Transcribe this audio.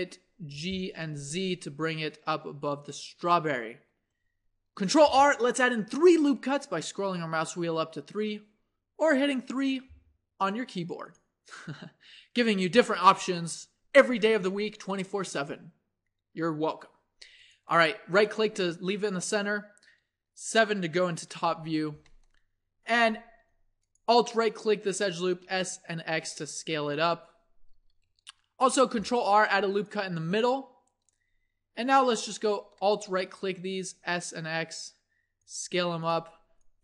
G and Z to bring it up above the strawberry. Control R, let's add in 3 loop cuts by scrolling our mouse wheel up to 3 or hitting 3 on your keyboard. Giving you different options every day of the week, 24/7. You're welcome. All right, right click to leave it in the center, 7 to go into top view, and Alt right click this edge loop, S and X to scale it up. Also Control R, add a loop cut in the middle. And now let's just go Alt right click these, S and X, scale them up,